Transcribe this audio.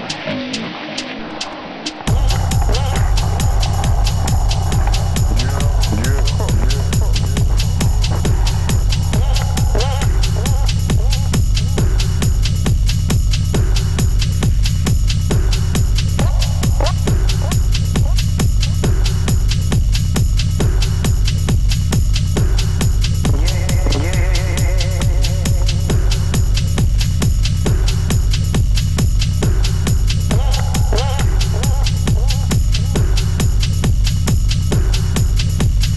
(no speech)